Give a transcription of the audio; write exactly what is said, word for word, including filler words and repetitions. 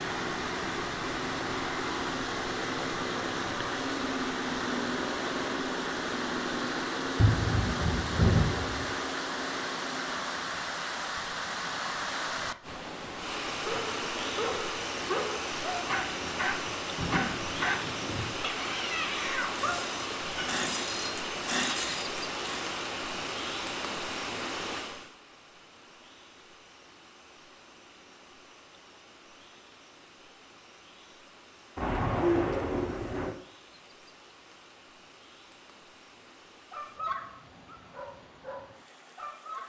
(no speech)